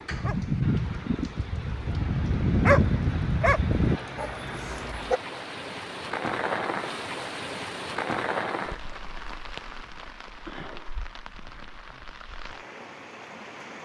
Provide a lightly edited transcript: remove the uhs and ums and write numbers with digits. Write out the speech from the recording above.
(no speech)